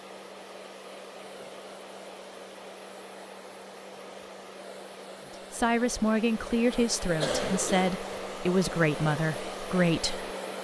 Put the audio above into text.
Cyrus Morgan cleared his throat and said, "It was great, Mother, great."